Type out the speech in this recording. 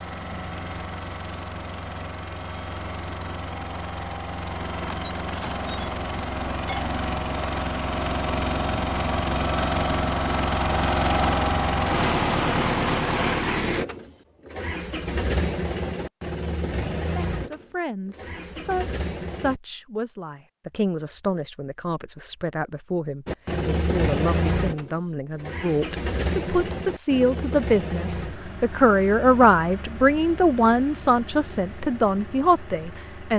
But such was life. The king was astonished when the carpets were spread out before him, and he saw the lovely thing Thumbling had brought. To put the seal to the business, the courier arrived, bringing the one Sancho sent to Don Quixote, and